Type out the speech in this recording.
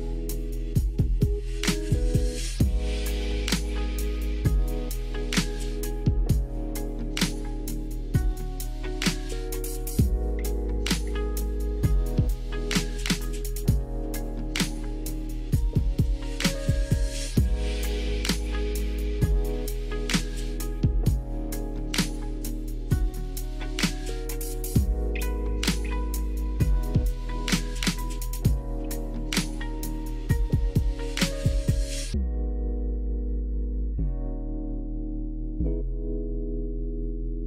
(no speech)